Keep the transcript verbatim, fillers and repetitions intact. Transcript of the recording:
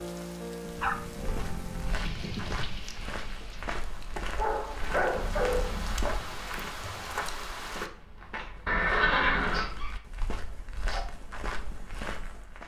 (no speech)